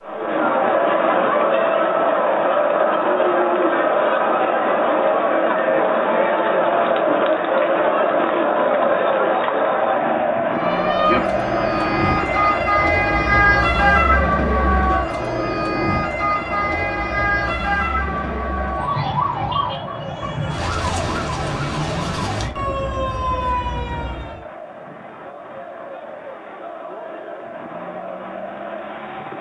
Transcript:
(no speech)